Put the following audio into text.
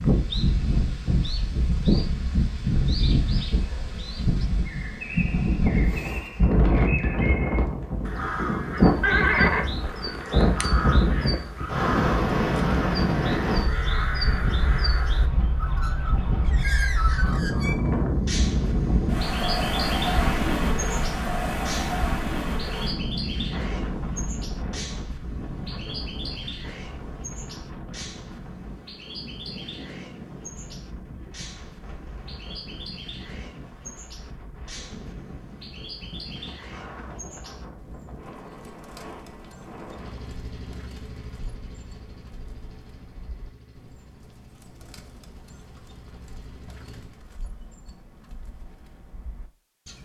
(no speech)